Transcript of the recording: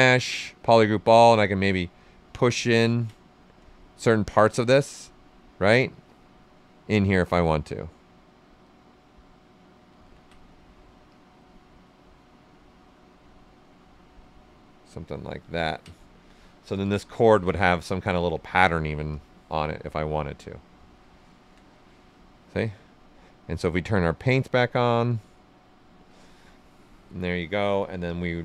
smash, polygroup all, and I can maybe push in certain parts of this, right? In here if I want to. Something like that. So then this chord would have some kind of little pattern even on it if I wanted to. See? And so if we turn our paints back on, and there you go, and then we